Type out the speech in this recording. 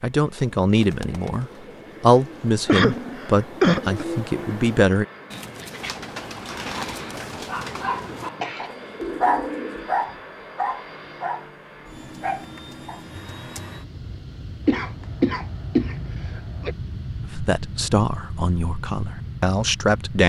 I don't think I'll need him anymore. I'll miss him, but I think it would be better. That star on your collar. Al strapped down.